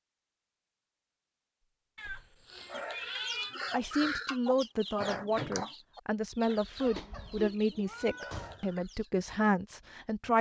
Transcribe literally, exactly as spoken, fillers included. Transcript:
I seemed to loathe the thought of water, and the smell of food would have made me sick. I held him and took his hands and tried